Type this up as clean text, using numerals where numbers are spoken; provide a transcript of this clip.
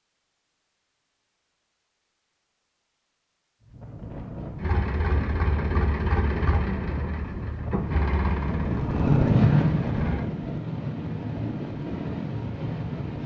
(no speech)